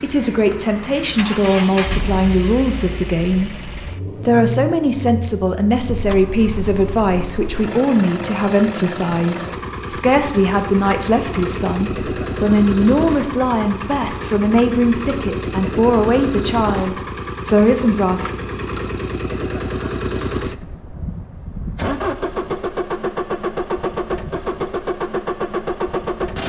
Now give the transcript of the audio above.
It is a great temptation to go on multiplying the rules of the game. There are so many sensible and necessary pieces of advice which we all need to have emphasised. Scarcely had the knight left his son, when an enormous lion burst from a neighbouring thicket and bore away the child. Sir Isumbras